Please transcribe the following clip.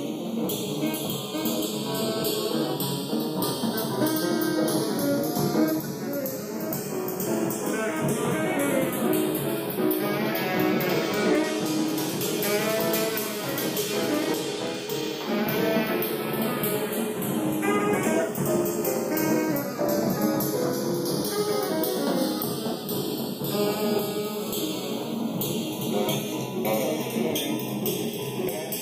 (no speech)